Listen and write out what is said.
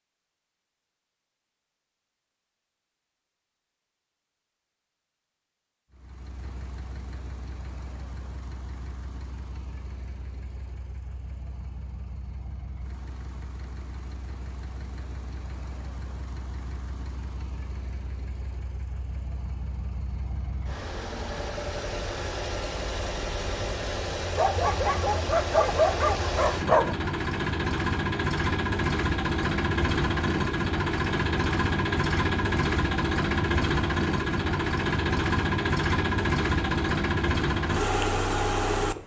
(no speech)